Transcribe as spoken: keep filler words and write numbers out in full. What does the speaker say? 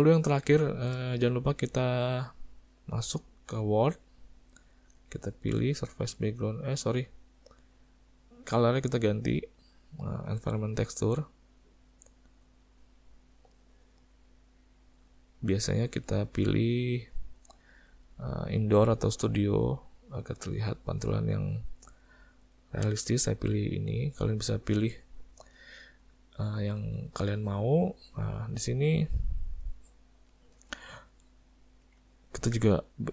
Lalu yang terakhir, eh, jangan lupa kita masuk ke Word, kita pilih surface background, eh sorry, colornya kita ganti, nah, environment texture. Biasanya kita pilih uh, indoor atau studio agar terlihat pantulan yang realistis. Saya pilih ini. Kalian bisa pilih uh, yang kalian mau. Nah, di sini kita juga